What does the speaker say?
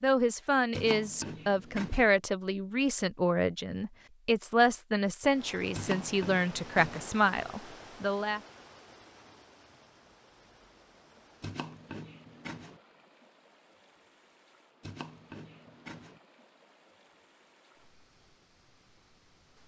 Though his fun is of comparatively recent origin, it's less than a century since he learned to crack a smile. The laugh.